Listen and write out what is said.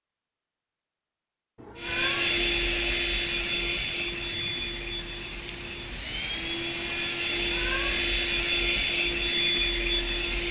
(no speech)